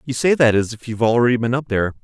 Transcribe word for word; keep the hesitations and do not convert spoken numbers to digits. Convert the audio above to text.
You say that as if you've already been up there.